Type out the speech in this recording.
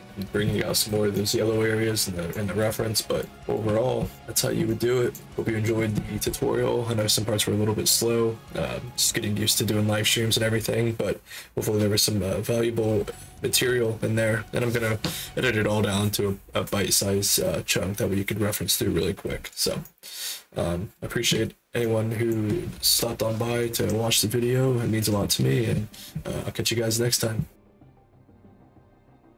bringing out some more of those yellow areas in the reference, but overall that's how you would do it. Hope you enjoyed the tutorial. I know some parts were a little bit slow, just getting used to doing live streams and everything, but hopefully there was some valuable material in there, and I'm gonna edit it all down to a bite-sized chunk that way you could reference through really quick. So I appreciate anyone who stopped on by to watch the video. It means a lot to me, and I'll catch you guys next time.